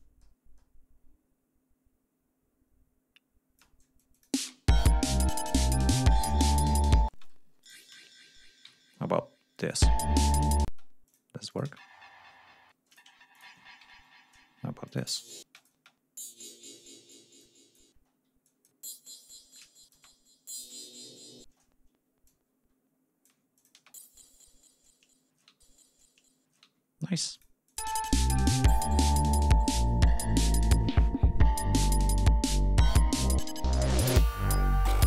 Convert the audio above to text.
How about this? Does it work? How about this? Nice.